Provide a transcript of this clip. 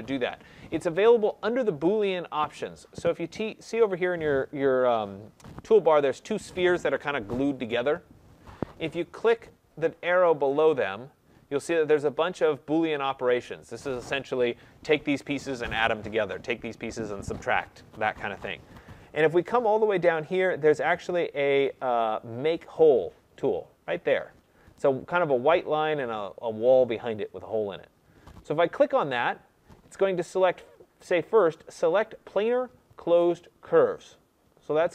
do that. It's available under the Boolean options. So if you see over here in your toolbar, there's two spheres that are kind of glued together. If you click the arrow below them, you'll see that there's a bunch of Boolean operations. This is essentially take these pieces and add them together, take these pieces and subtract, that kind of thing. And if we come all the way down here, there's actually a make whole tool right there. So kind of a white line and a wall behind it with a hole in it. So if I click on that, it's going to select, say first, select planar closed curves. So